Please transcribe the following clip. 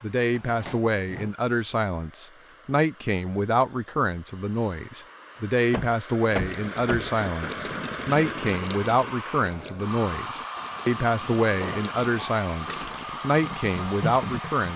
The day passed away in utter silence. Night came without recurrence of the noise. The day passed away in utter silence. Night came without recurrence of the noise. The day passed away in utter silence. Night came without recurrence.